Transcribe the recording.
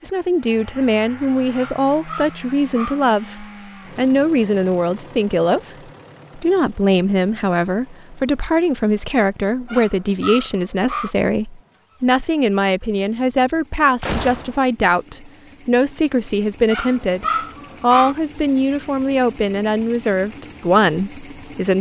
is nothing due to the man whom we have all such reason to love, and no reason in the world to think ill of. Do not blame him, however, for departing from his character where the deviation is necessary. Nothing, in my opinion, has ever passed to justify doubt. No secrecy has been attempted. All has been uniformly open and unreserved. One is